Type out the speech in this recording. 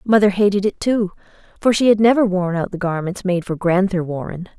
Mother hated it too, for she had never worn out the garments made for Granther Warren.